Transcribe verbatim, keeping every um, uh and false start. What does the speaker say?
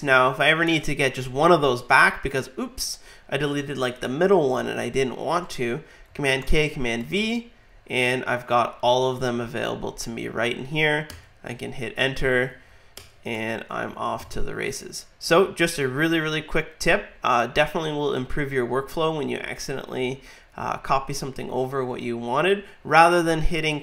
Now, if I ever need to get just one of those back because, oops, I deleted like the middle one and I didn't want to, Command K, Command V, and I've got all of them available to me right in here. I can hit enter and I'm off to the races. So just a really, really quick tip, uh, definitely will improve your workflow when you accidentally uh, copy something over what you wanted, rather than hitting